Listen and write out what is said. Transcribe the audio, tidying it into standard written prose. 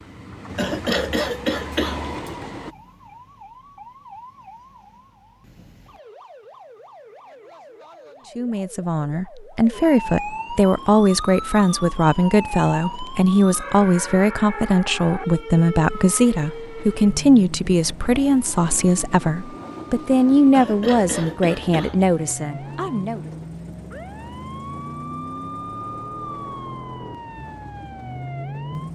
Two maids of honor, and Fairyfoot. They were always great friends with Robin Goodfellow, and he was always very confidential with them about Gazeta, who continued to be as pretty and saucy as ever. But then you never was a great hand at noticing. I noticed.